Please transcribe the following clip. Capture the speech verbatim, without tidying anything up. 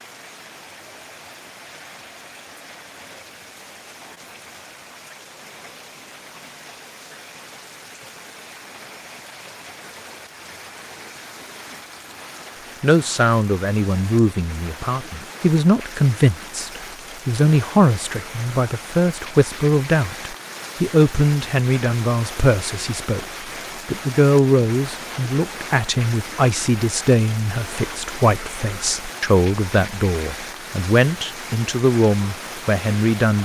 No sound of anyone moving in the apartment. He was not convinced. He was only horror-stricken by the first whisper of doubt. He opened Henry Dunbar's purse as he spoke, but the girl rose and looked at him with icy disdain in her fixed white face, threshold of that door, and went into the room where Henry Dunbar